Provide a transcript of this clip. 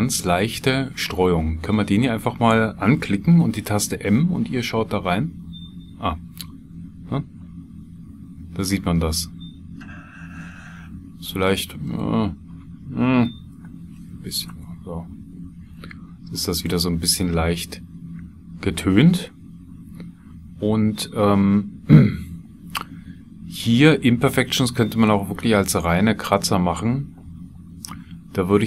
ganz leichte Streuung. Können wir den hier einfach mal anklicken und die Taste M und ihr schaut da rein. Ah, ja. Da sieht man das. Ist vielleicht ein bisschen so. Ist das wieder so ein bisschen leicht getönt. Und hier Imperfections könnte man auch wirklich als reine Kratzer machen. Da würde